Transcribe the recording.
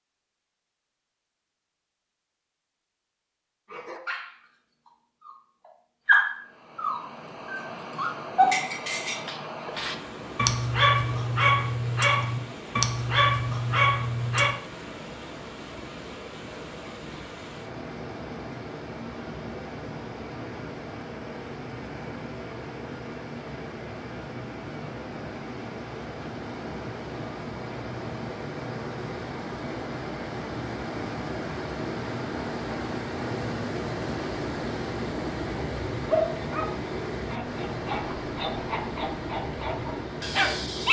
(no speech)